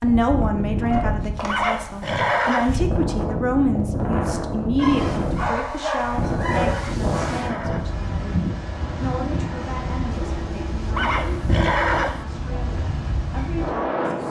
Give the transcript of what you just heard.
No one may drink out of the king's vessel. In antiquity, the Romans used immediately to break the shells of eggs and snails which in order to prevent enemies from making money.